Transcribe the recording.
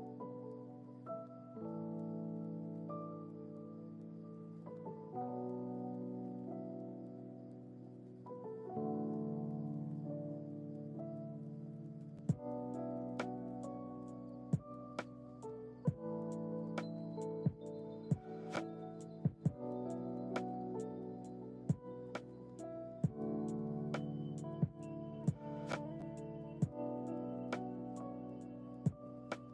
(no speech)